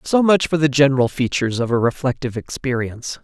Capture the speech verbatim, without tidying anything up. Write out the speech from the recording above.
So much for the general features of a reflective experience.